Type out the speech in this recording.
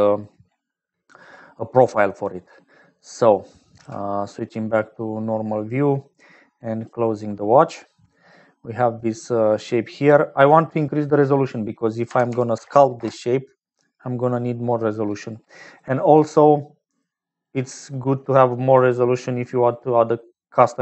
a profile for it. So switching back to normal view and closing the watch, we have this shape here. I want to increase the resolution because if I'm gonna sculpt this shape, I'm gonna need more resolution. And also it's good to have more resolution if you want to add a custom